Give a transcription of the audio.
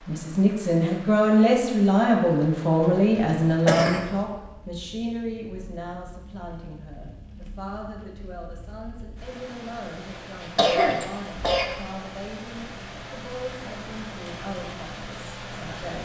Mrs. Nixon had grown less reliable than formerly as an alarm clock. Machinery was now supplanting her. The father, the two elder sons, and Edwin alone had drunk wine. The father bathing, the boys had been doing other things, such as